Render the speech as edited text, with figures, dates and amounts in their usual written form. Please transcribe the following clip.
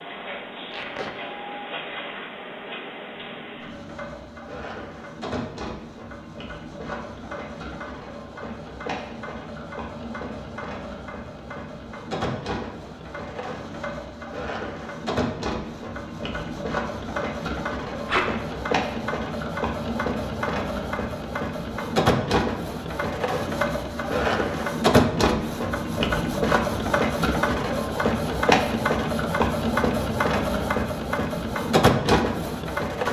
(no speech)